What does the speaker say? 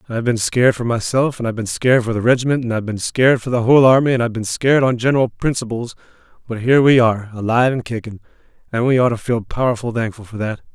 I've been scared for myself, and I've been scared for the regiment, and I've been scared for the whole army, and I've been scared on general principles. But here we are, alive and kicking, and we ought to feel powerful thankful for that.